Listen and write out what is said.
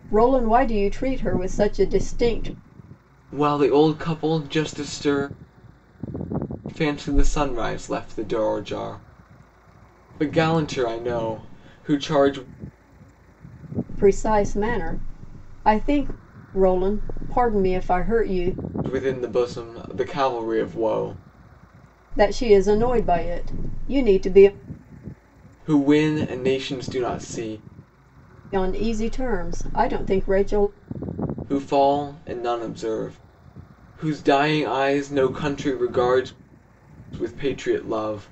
Roland, why do you treat her with such a distinct... While the old couple, just astir, fancy the sunrise left the door ajar. But gallanter I know, who charge... Precise manner. I think, Roland, pardon me if I hurt you... Within the bosom, the cavalry of woe. That she is annoyed by it. You need to be... Who win and nations do not see. On easy terms. I don't think Rachel... Who fall and none observe. Whose dying eyes no country regards with patriot love.